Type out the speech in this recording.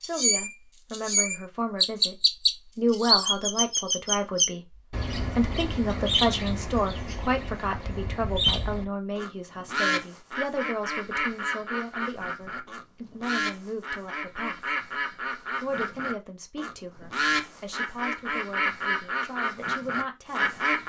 Sylvia, remembering her former visit, knew well how delightful the drive would be, and thinking of the pleasure in store, quite forgot to be troubled by Elinor Mayhew's hostility. The other girls were between Sylvia and the arbor, and none of them moved to let her pass, nor did any of them speak to her, as she paused with a word of greeting, resolved that she would not tell.